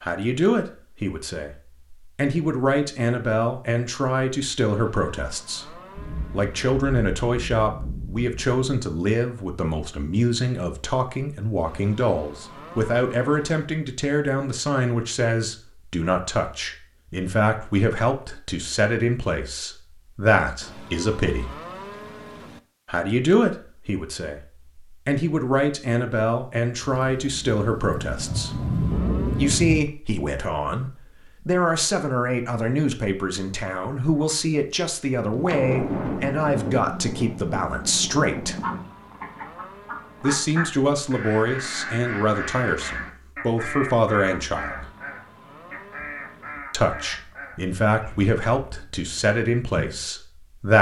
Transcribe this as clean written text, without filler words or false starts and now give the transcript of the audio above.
"How do you do it?" he would say. And he would write Annabelle and try to still her protests. Like children in a toy shop, we have chosen to live with the most amusing of talking and walking dolls, without ever attempting to tear down the sign which says, "Do not touch." In fact, we have helped to set it in place. That is a pity. "How do you do it?" he would say. And he would write Annabelle and try to still her protests. "You see," he went on, "there are 7 or 8 other newspapers in town who will see it just the other way, and I've got to keep the balance straight." This seems to us laborious and rather tiresome, both for father and child. Touch. In fact, we have helped to set it in place.